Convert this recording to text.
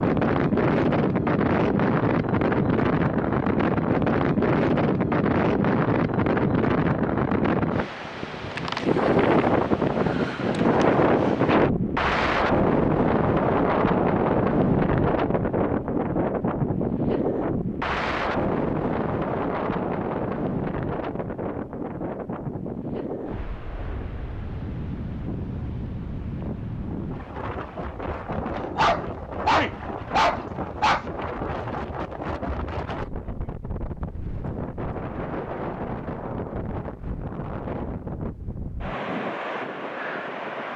(no speech)